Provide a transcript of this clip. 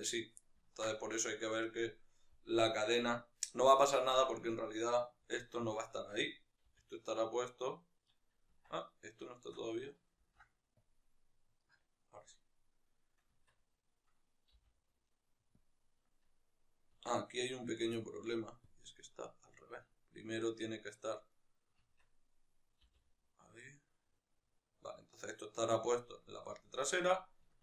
sí. Entonces por eso hay que ver que la cadena... No va a pasar nada porque en realidad esto no va a estar ahí. Esto estará puesto... Ah, esto no está todavía. Ahora sí. Ah, aquí hay un pequeño problema. Y es que está al revés. Primero tiene que estar... Ahí. Vale, entonces esto estará puesto en la parte trasera.